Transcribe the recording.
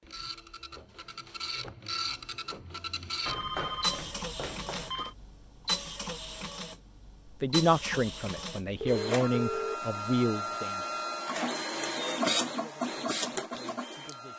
They do not shrink from it when they hear warning of wheeled damage.